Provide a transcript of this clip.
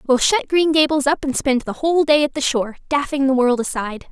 We'll shut Green Gables up and spend the whole day at the shore, daffing the world aside.